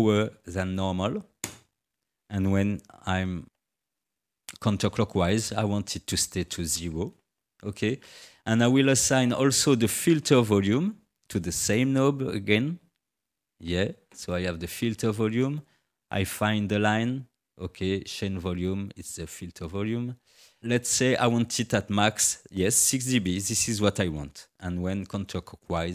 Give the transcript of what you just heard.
lower than normal. And when I'm counterclockwise, I want it to stay to 0. Okay, and I will assign also the filter volume to the same knob again. Yeah, so I have the filter volume. I find the line. Okay, chain volume, it's the filter volume. Let's say I want it at max. Yes, 6 dB. This is what I want. And when counterclockwise,